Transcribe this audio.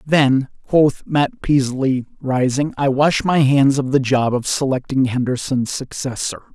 Then, quoth Matt Peasley, rising, I wash my hands of the job of selecting Henderson's successor.